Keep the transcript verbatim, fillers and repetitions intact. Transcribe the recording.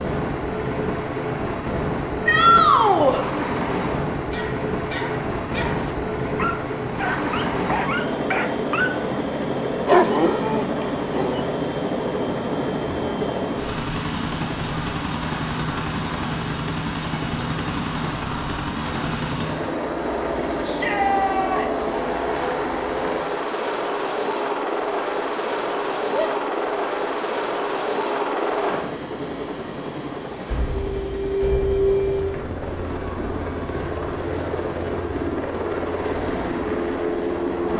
(no speech)